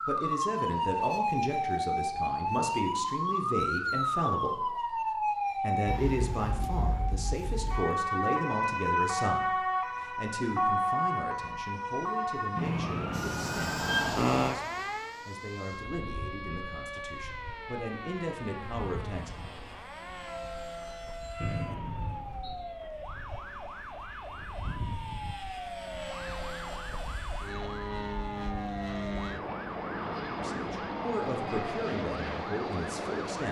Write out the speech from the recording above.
But it is evident that all conjectures of this kind must be extremely vague and fallible, and that it is by far the safest course to lay them altogether aside, and to confine our attention wholly to the nature and extent of things as they are delineated in the Constitution. But an indefinite power of tax... or of procuring that article in its full extent